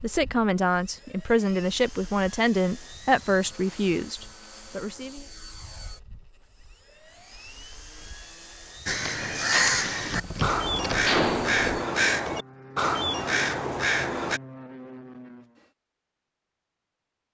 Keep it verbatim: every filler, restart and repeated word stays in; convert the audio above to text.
The sick commandant, imprisoned in the ship with one attendant, at first refused, but receiving